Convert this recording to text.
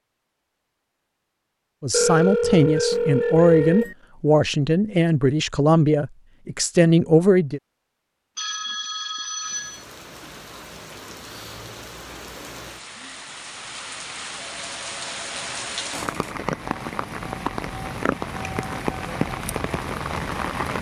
was simultaneous in Oregon, Washington, and British Columbia, extending over a distance.